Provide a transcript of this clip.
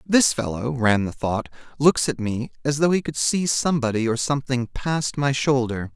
This fellow, ran the thought, looks at me as though he could see somebody or something past my shoulder.